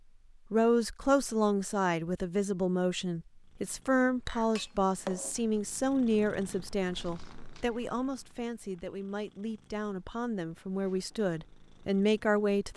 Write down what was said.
Rose close alongside with a visible motion, its firm, polished bosses seeming so near and substantial that we almost fancied that we might leap down upon them from where we stood and make our way to